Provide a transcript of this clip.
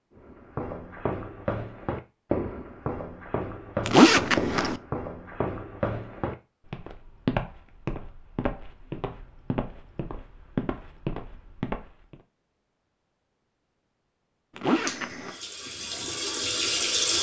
(no speech)